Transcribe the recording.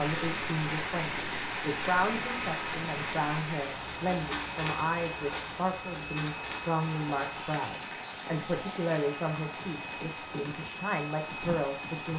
between different with brown complexion and brown hair blended from eyes which sparkled beneath strongly marked brows, and particularly from her cheeks, which seemed to shine like pearls between